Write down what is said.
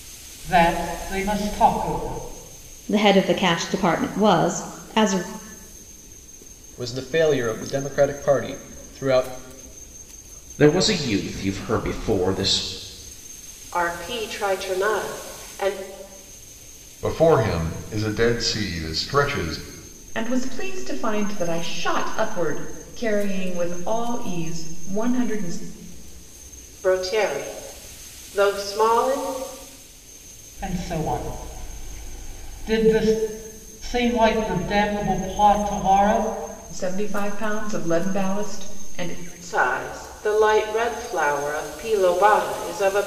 That they must talk over. The head of the cash department was the failure of the Democratic Party throughout. There was a youth you've heard before this. RP Tritronata, and before him is a dead sea that stretches. And was pleased to find that I shot upward, carrying with all ease 100 Broteri, though small and so on. Did this seem like the damnable plot tomorrow? 75 pounds of leaden ballast, and its size. The light red flower of P. lobata is of a